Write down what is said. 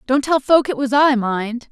Don't tell folk it was I, mind.